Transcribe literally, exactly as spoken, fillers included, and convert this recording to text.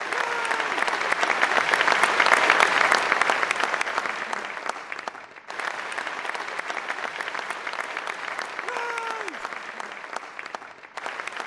(no speech)